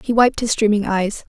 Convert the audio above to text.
He wiped his streaming eyes.